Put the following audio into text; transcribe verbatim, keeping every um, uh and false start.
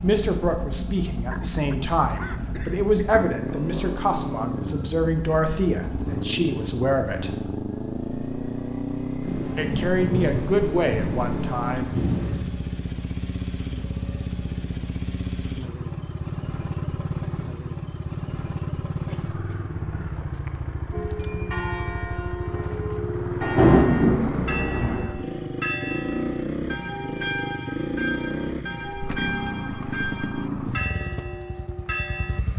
Mister Brooke was speaking at the same time, but it was evident that Mister Casaubon was observing Dorothea, and she was aware of it. "It carried me a good way at one time."